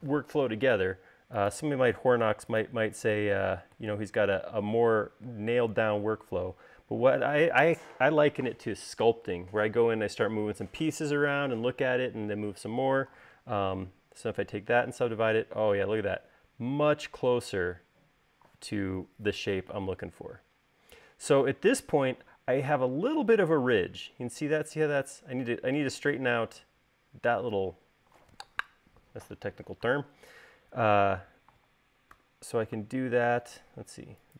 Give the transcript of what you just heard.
workflow together. Somebody like Hornox might say, you know, he's got a more nailed down workflow. But what I liken it to sculpting, where I go in, I start moving some pieces around and look at it and then move some more. So if I take that and subdivide it, oh yeah, look at that. Much closer to the shape I'm looking for. So at this point, I have a little bit of a ridge. You can see that, see how that's, I need to straighten out that little, that's the technical term. So I can do that, let's see,